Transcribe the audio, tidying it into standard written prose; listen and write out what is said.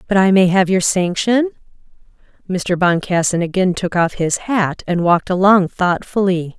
But I may have your sanction?" Mr. Boncassen again took off his hat and walked along thoughtfully.